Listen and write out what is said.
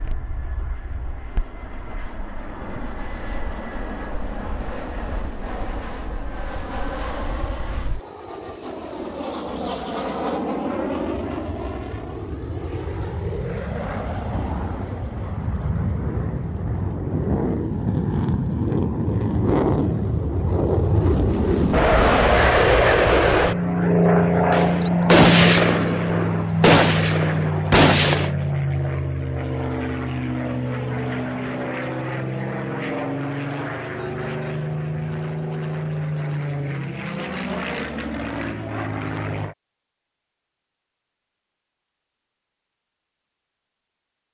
(no speech)